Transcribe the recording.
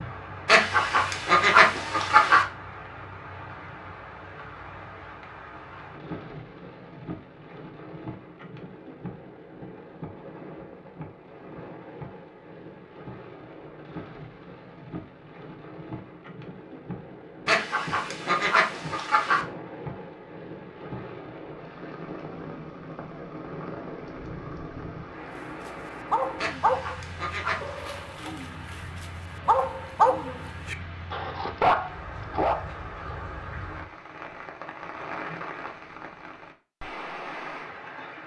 (no speech)